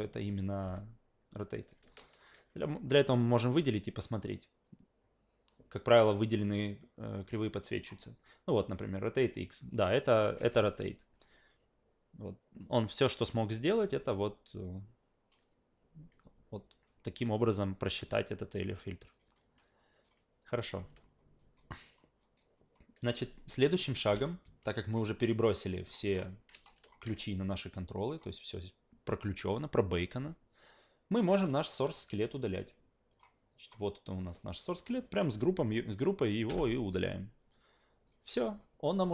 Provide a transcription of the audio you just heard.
это именно rotated. Для этого мы можем выделить и посмотреть. Как правило, выделенные кривые подсвечиваются. Ну вот, например, rotate x. Да, это rotate. Вот. Он все, что смог сделать, это вот таким образом просчитать этот Taylor фильтр. Хорошо. Значит, следующим шагом, так как мы уже перебросили все ключи на наши контролы, то есть все проключевано, пробейкано, мы можем наш source скелет удалять. Значит, вот это у нас наш source скелет, прям с группой его и удаляем. Все, он нам